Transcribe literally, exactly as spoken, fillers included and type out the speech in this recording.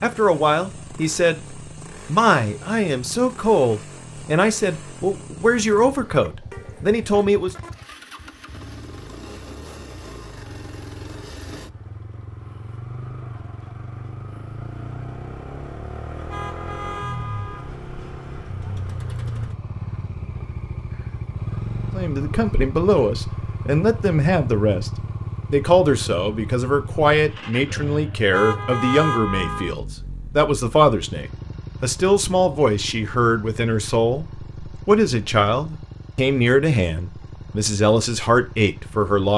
After a while, he said, "My, I am so cold." And I said, "Well, where's your overcoat?" Then he told me it was... claim to the company below us, and let them have the rest. They called her so because of her quiet, matronly care of the younger Mayfields. That was the father's name. A still small voice she heard within her soul. "What is it, child?" Came nearer to hand. Missus Ellis's heart ached for her lost